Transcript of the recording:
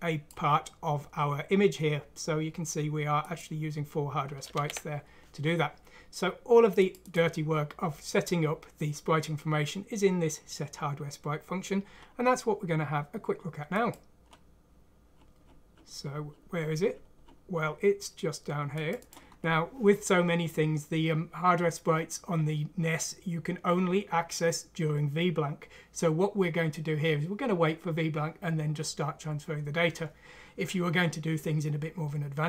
a part of our image here. So you can see we are actually using 4 hardware sprites there to do that. So all of the dirty work of setting up the sprite information is in this set hardware sprite function, and that's what we're going to have a quick look at now. So where is it? Well, it's just down here. Now, with so many things, the hardware sprites on the NES you can only access during VBlank. So what we're going to do here is we're going to wait for VBlank and then just start transferring the data. If you are going to do things in a bit more of an advanced